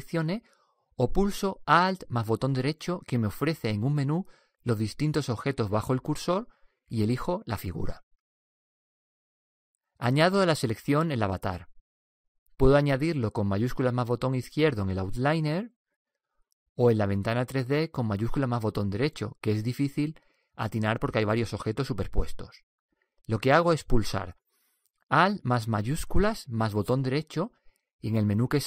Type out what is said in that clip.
seleccione o pulso Alt más botón derecho que me ofrece en un menú los distintos objetos bajo el cursor y elijo la figura. Añado a la selección el avatar. Puedo añadirlo con mayúsculas más botón izquierdo en el Outliner o en la ventana 3D con mayúsculas más botón derecho, que es difícil atinar porque hay varios objetos superpuestos. Lo que hago es pulsar Alt más mayúsculas más botón derecho y en el menú que